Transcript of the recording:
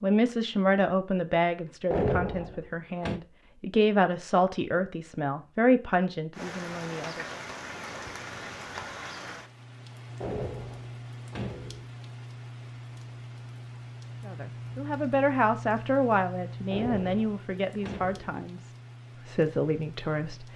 When Mrs. Shimerda opened the bag and stirred the contents with her hand, it gave out a salty, earthy smell, very pungent even among the others. You'll have a better house after a while, Antonia, and then you will forget these hard times, says the leading tourist.